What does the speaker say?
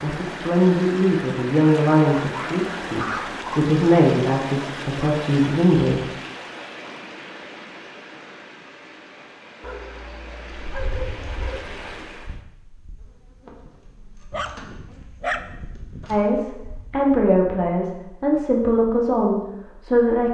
splendidly with a young lion's creature, which is made after the Portuguese window. Players, embryo players, and simple lookers-on, so that they